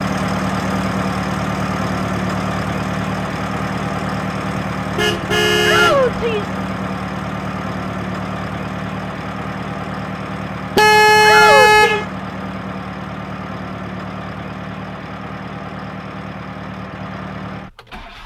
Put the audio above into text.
(no speech)